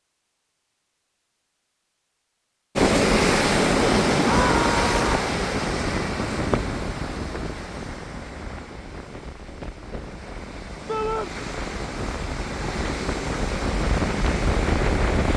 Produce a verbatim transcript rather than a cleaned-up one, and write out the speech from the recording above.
Philip!